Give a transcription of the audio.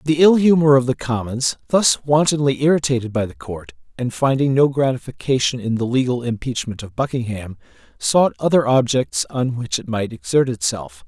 The ill humor of the Commons, thus wantonly irritated by the court, and finding no gratification in the legal impeachment of Buckingham, sought other objects on which it might exert itself.